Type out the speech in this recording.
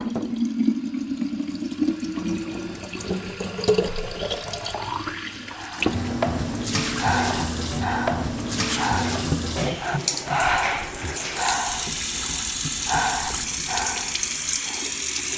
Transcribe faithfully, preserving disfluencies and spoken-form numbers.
(no speech)